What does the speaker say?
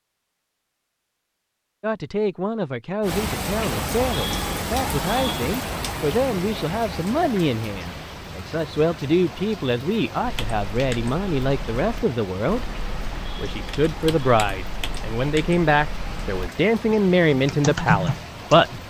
Got to take one of our cows into town and sell it. That's what I think, for then we shall have some money in hand. And such well-to-do people as we ought to have ready money like the rest of the world. Where she stood for the bride, and when they came back, there was dancing and merriment in the palace. But